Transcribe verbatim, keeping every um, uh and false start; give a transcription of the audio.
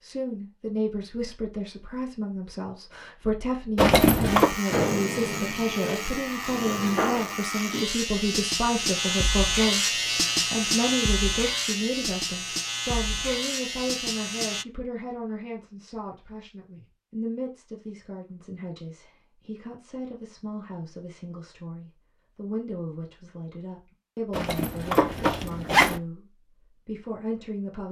Soon the neighbors whispered their surprise among themselves, for Tephany was unable to resist the pleasure of putting a feather in her hair for some of the people who despised her for her poor clothes, and many were the jokes she made about them. Then, flinging a feather from her hair, she put her head on her hands and sobbed passionately. In the midst of these gardens and hedges, he caught sight of a small house of a single story, the window of which was lighted up. Abel, however, was a fishmonger who, before entering the pavilion,